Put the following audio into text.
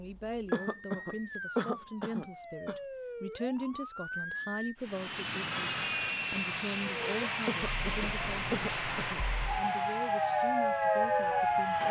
Balliol, though a prince of a soft and gentle spirit, returned into Scotland highly provoked at Richard, and determined of all habits to vindicate him, and the war which soon after broke out between